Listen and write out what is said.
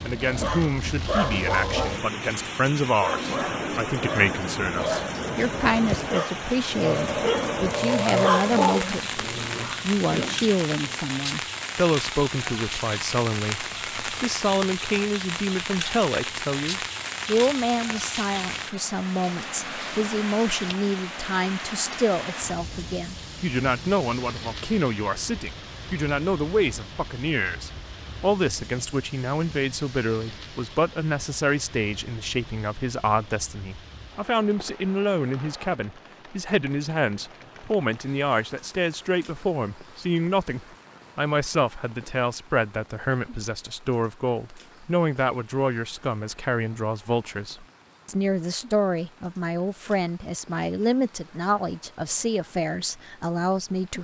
And against whom should he be in action but against friends of ours? I think it may concern us. Your kindness was appreciated, but you have another motive. You are shielding someone. Fellow spoken to replied sullenly, This Solomon Kane is a demon from hell, I tell you. The old man was silent for some moments. His emotion needed time to still itself again. You do not know on what volcano you are sitting. You do not know the ways of buccaneers. All this, against which he now inveighs so bitterly, was but a necessary stage in the shaping of his odd destiny. I found him sitting alone in his cabin, his head in his hands, torment in the eyes that stared straight before him, seeing nothing. I myself had the tale spread that the hermit possessed a store of gold, knowing that would draw your scum as carrion draws vultures. It's near the story of my old friend, as my limited knowledge of sea affairs allows me to